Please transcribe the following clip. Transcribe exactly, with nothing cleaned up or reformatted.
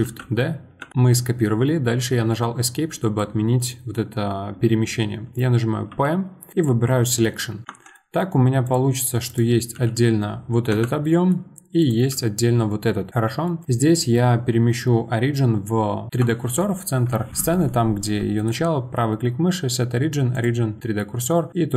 Shift-D. Мы скопировали. Дальше я нажал Escape, чтобы отменить вот это перемещение. Я нажимаю P и выбираю Selection. Так у меня получится, что есть отдельно вот этот объем и есть отдельно вот этот. Хорошо. Здесь я перемещу Origin в три дэ курсор, в центр сцены, там где ее начало. Правый клик мыши, Set Origin, Origin три дэ курсор и